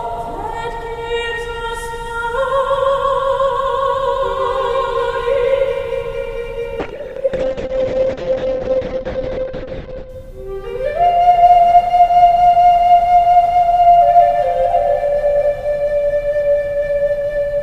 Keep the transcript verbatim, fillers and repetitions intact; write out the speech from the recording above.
(no speech)